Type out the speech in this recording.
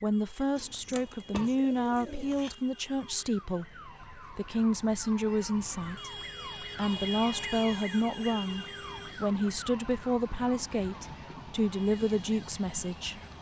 When the first stroke of the noon hour pealed from the church steeple, the king's messenger was in sight, and the last bell had not rung when he stood before the palace gate to deliver the duke's message.